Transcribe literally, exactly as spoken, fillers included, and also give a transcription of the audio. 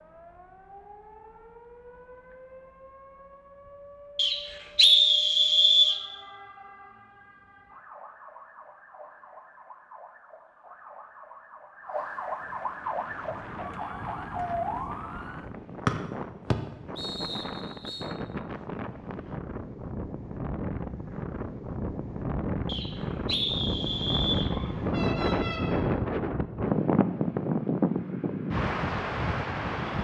(no speech)